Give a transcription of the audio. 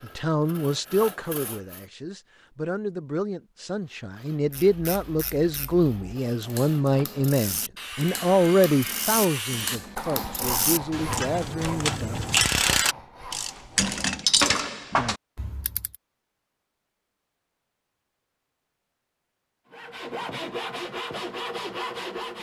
The town was still covered with ashes, but under the brilliant sunshine it did not look as gloomy as one might imagine, and already thousands of carts were busily gathering the dust.